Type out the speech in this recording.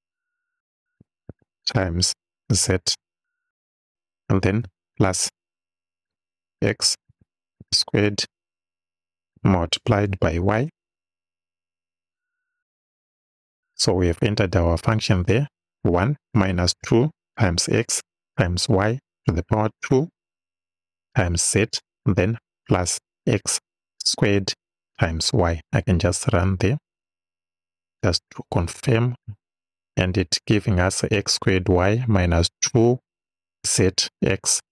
times z, and then plus x squared multiplied by y. So we have entered our function there, 1 minus 2 times x times y to the power 2 times z, then plus x squared times y. I can just run there just to confirm, and it's giving us x squared y minus 2zx